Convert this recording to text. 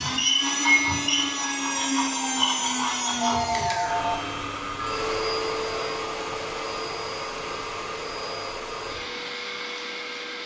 (no speech)